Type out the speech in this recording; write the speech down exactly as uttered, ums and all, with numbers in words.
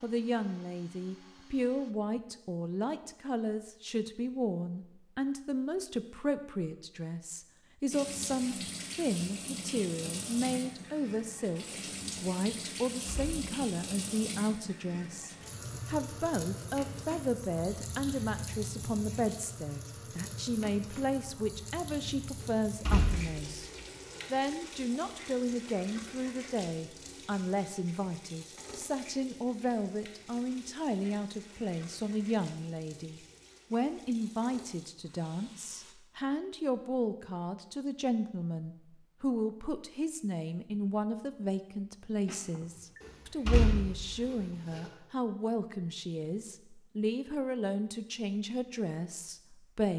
For the young lady, pure white or light colours should be worn, and the most appropriate dress is of some thin material made over silk, white or the same colour as the outer dress. Have both a feather bed and a mattress upon the bedstead, that she may place whichever she prefers uppermost. Then do not go in again through the day, unless invited. Satin or velvet are entirely out of place on a young lady. When invited to dance, hand your ball card to the gentleman, who will put his name in one of the vacant places. After warmly assuring her how welcome she is, leave her alone to change her dress, bathe,